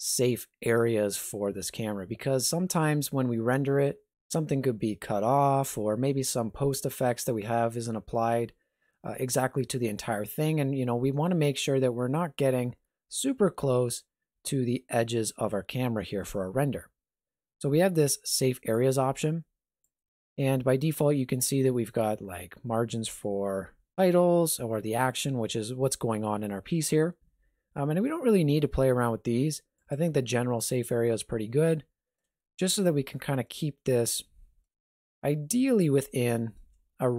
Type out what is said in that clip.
safe areas for this camera, because sometimes when we render it, something could be cut off, or maybe some post effects that we have isn't applied exactly to the entire thing. And we want to make sure that we're not getting super close to the edges of our camera here for our render. So we have this safe areas option, and by default you can see that we've got like margins for titles or the action, which is what's going on in our piece here. And we don't really need to play around with these. I think the general safe area is pretty good, just so that we can kind of keep this ideally within a